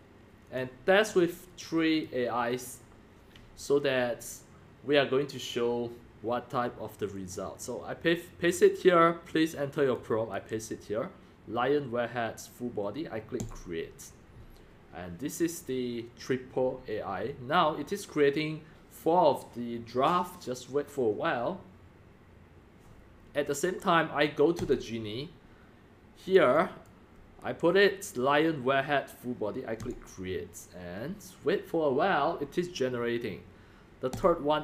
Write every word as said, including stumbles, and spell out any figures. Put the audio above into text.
and test with three A Is so that we are going to show what type of the result. So I paste it here. Please enter your prompt. I paste it here. Lion wear hats full body. I click create, and this is the triple A I. Now it is creating four of the draft. Just wait for a while. At the same time, I go to the genie. Here I put it lion wear hat full body. I click create and wait for a while. It is generating. The third one